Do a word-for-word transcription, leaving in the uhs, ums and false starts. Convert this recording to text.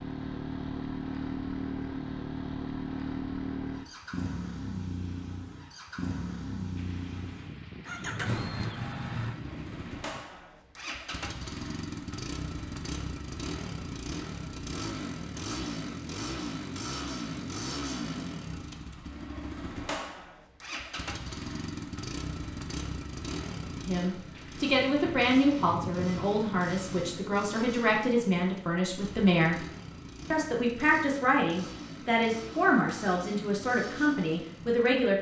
Him, together with a brand new halter and an old harness which the grocer had directed his man to furnish with the mare. Just that we practice riding, that is, form ourselves into a sort of company with a regular